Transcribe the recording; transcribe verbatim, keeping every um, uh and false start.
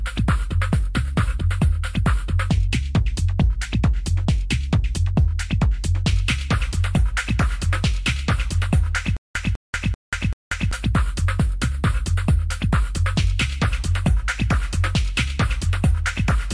(no speech)